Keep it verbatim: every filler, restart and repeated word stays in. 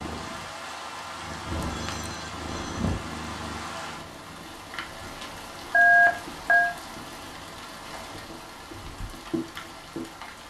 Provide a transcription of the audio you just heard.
(no speech)